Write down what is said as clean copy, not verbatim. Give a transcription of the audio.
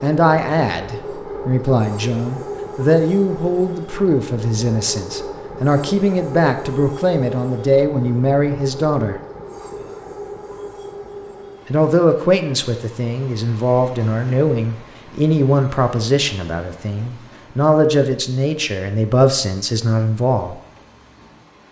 "And I add," replied John, "that you hold the proof of his innocence, and are keeping it back to proclaim it on the day when you marry his daughter. And although acquaintance with the thing is involved in our knowing any one proposition about a thing, knowledge of its nature in the above sense is not involved.